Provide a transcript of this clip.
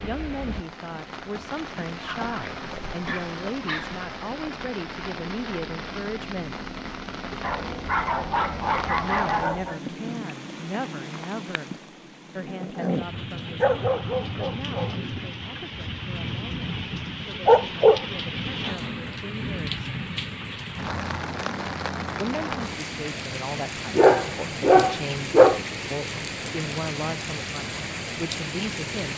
Young men, he thought, were sometimes shy, and young ladies not always ready to give immediate encouragement. But now I never can, never, never. Her hand had dropped from his arm, but now she stayed up again for a moment, so that he might feel the pressure of her fingers. When men's concentration and all that kind of thing can change, well, wanna love someone which can lead to him